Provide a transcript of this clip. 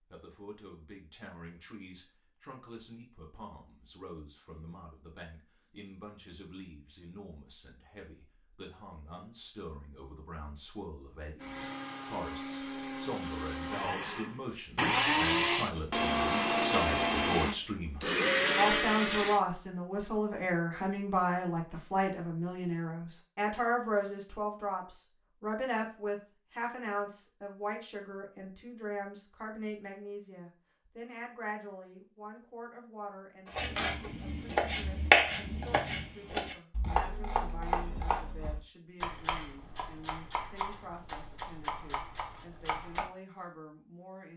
At the foot of big towering trees, trunkless nipa palms rose from the mud of the bank, in bunches of leaves enormous and heavy, that hung unstirring over the brown swirl of eddies. Forests, sombre and dull, stood motionless and silent on each side of the broad stream. All sounds were lost in the whistle of air humming by like the flight of a million arrows. Attar of roses, 12 drops. Rub it up with ½ ounce of white sugar and 2 drams carbonate magnesia. Then add gradually 1 quart of water and 2 ounces of fruit spirit and filter through paper. The mattress environment of the bed should be a dream and need the same process attended to, as they generally harbor more